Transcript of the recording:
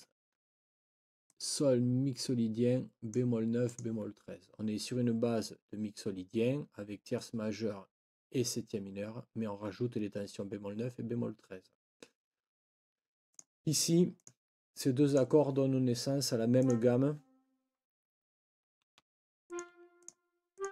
Sol mixolydien, bémol 9, bémol 13. On est sur une base de mixolydien avec tierce majeure et septième mineur, mais on rajoute les tensions bémol 9 et bémol 13. Ici, ces deux accords donnent naissance à la même gamme.